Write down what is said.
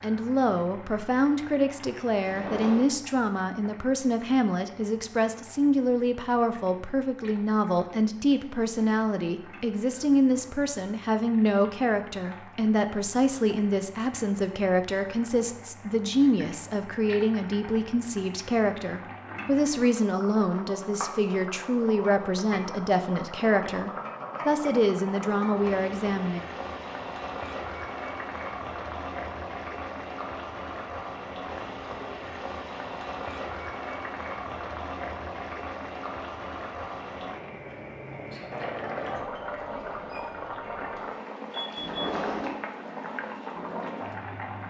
And lo, profound critics declare that in this drama, in the person of Hamlet, is expressed singularly powerful, perfectly novel, and deep personality, existing in this person having no character, and that precisely in this absence of character consists the genius of creating a deeply conceived character. For this reason alone does this figure truly represent a definite character. Thus it is in the drama we are examining.